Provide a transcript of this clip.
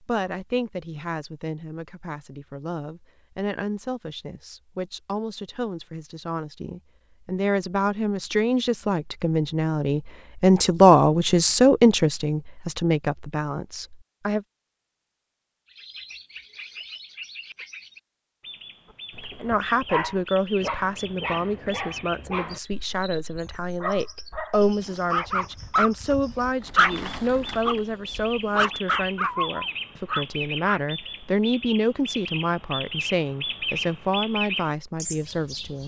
But I think that he has within him a capacity for love, and an unselfishness which almost atones for his dishonesty. And there is about him a strange dislike to conventionality and to law which is so interesting as to make up the balance. Not happen to a girl who is passing the balmy Christmas months amid the sweet shadows of an Italian lake. Oh, Mrs. Armitage, I am so obliged to you. No fellow was ever so obliged to a friend before. Difficulty in the matter, there need be no conceit on my part in saying that so far my advice might be of service to him.